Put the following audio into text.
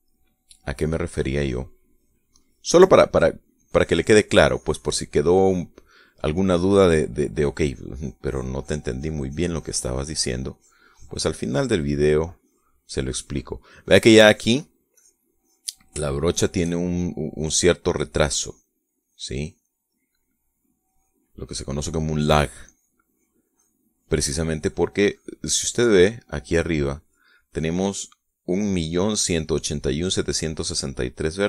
¿A qué me refería yo? Solo para que le quede claro, pues por si quedó alguna duda de ok, pero no te entendí muy bien lo que estabas diciendo, pues al final del video se lo explico. Vea que ya aquí la brocha tiene un cierto retraso, ¿sí? Lo que se conoce como un lag. Precisamente porque, si usted ve aquí arriba, tenemos 1.181.763